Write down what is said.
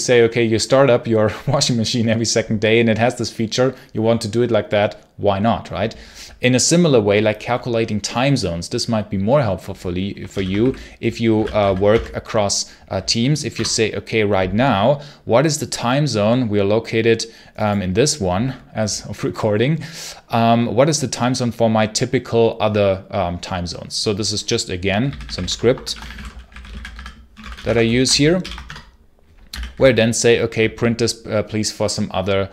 say, okay, you start up your washing machine every second day and it has this feature, you want to do it like that, why not, right? In a similar way, like calculating time zones, this might be more helpful for you if you work across teams. If you say, okay, right now, what is the time zone? We are located in this one as of recording. What is the time zone for my typical other time zones? So this is just, again, some script that I use here, where I then say, okay, print this please for some other